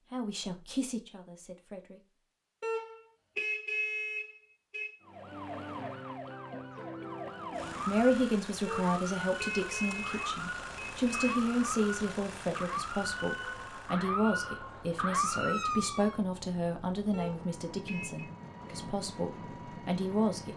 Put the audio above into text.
"How we shall kiss each other," said Frederick. Mary Higgins was required as a help to Dixon in the kitchen. She was to hear and see as little of Frederick as possible, and he was, if necessary, to be spoken of to her under the name of Mr. Dickinson, as possible, and he was,